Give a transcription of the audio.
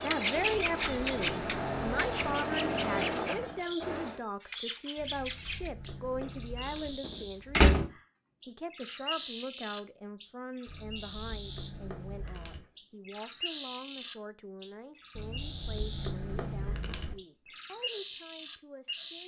That very afternoon, my father and Dad went down to the docks to see about ships going to the island of Santorini. He kept a sharp lookout in front and behind and went on. He walked along the shore to a nice sandy place and lay down to sleep. Probably tied to a